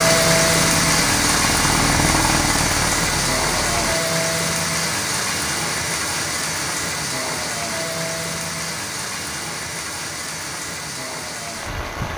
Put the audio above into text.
(no speech)